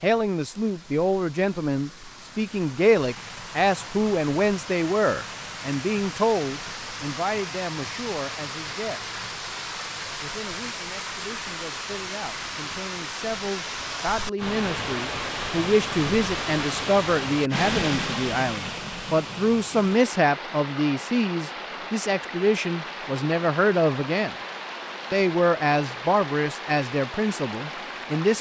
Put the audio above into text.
Hailing the sloop, the older gentleman, speaking Gaelic, asked who and whence they were, and being told, invited them ashore as his guests. Within a week, an expedition was fitted out, containing several godly ministers who wished to visit and discover the inhabitants of the island. But through some mishap of the seas, this expedition was never heard of again. They were as barbarous as their principal. In this